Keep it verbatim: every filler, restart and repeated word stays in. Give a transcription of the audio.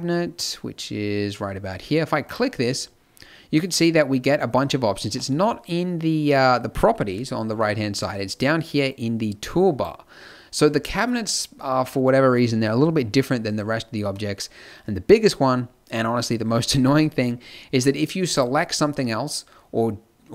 cabinet, which is right about here. If I click this, you can see that we get a bunch of options. It's not in the, uh, the properties on the right-hand side. It's down here in the toolbar. So the cabinets are, for whatever reason, they're a little bit different than the rest of the objects. And the biggest one, and honestly the most annoying thing, is that if you select something else or